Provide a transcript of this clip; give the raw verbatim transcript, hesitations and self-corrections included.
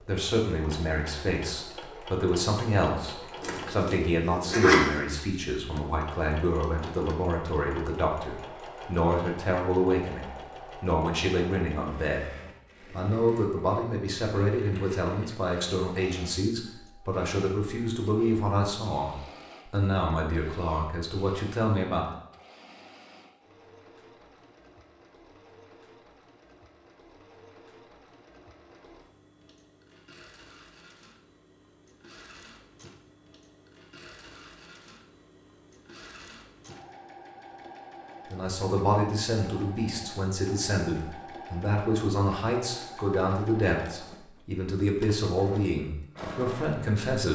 There certainly was Merrick's face, but there was something else, something he had not seen in Mary's features when the white-clad girl entered the laboratory with the doctor, nor at her terrible awakening, nor when she lay grinning on the bed. I know that the body may be separated into its elements by external agencies, but I should have refused to believe what I saw. And now, my dear Clark, as to what you tell me about... Then I saw the body descend to the beasts whence it ascended, and that which was on the heights go down to the depths, even to the abyss of all being. Your friend confesses